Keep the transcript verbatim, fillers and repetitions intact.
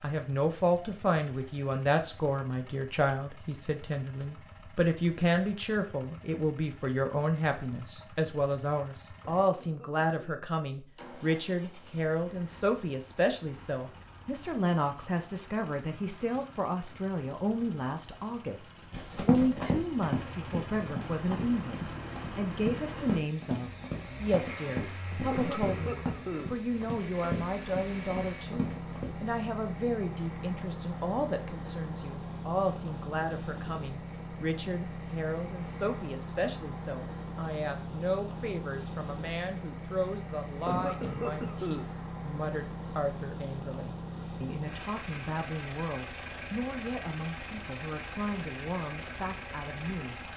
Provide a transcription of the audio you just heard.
"I have no fault to find with you on that score, my dear child," he said tenderly. "But if you can be cheerful, it will be for your own happiness as well as ours." All seemed glad of her coming, Richard, Harold, and Sophie especially so. "Mister Lennox has discovered that he sailed for Australia only last August, only two months before Frederick was in England, and gave us the names of—" "Yes, dear, Papa told me, for you know you are my darling daughter too, and I have a very deep interest in all that concerns you." All seemed glad of her coming, Richard, Harold, and Sophie especially so. "I ask no favors from a man who throws the lie in my teeth," muttered Arthur angrily. "In a talking, babbling world, nor yet among people who are trying to worm facts out of me.